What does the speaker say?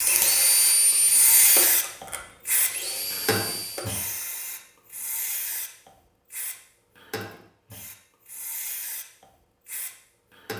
(no speech)